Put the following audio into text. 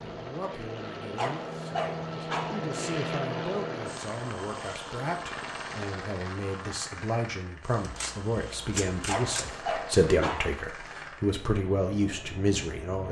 Go up here again. So we just see if I built this on the work I scrapped, and having made this obliging promise, the voice began to whistle, said the undertaker, who was pretty well used to misery and all